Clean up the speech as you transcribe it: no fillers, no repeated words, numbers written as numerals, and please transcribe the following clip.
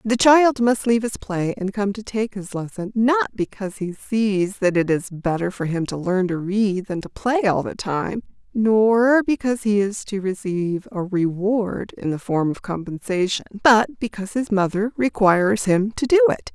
The child must leave his play and come to take his lesson, not because he sees that it is better for him to learn to read than to play all the time, nor because he is to receive a reward in the form of compensation, but because his mother requires him to do it.